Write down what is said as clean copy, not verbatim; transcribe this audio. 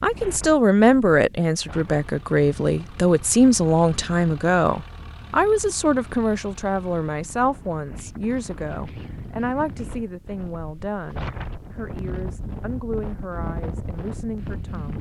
"I can still remember it," answered Rebecca gravely, "though it seems a long time ago. I was a sort of commercial traveler myself once, years ago, and I like to see the thing well done." Her ears, ungluing her eyes and loosening her tongue,